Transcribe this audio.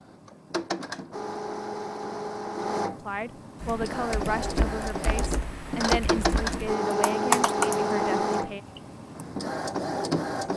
replied, while the color rushed over her face, and then instantly skated away again, leaving her deathly pale.